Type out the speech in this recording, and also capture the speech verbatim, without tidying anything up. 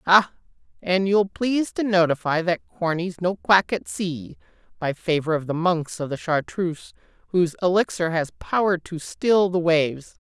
Ah, and you'll please to notify that Corny's no quack at sea, by favor of the monks of the Chartreuse, whose elixir has power to still the waves.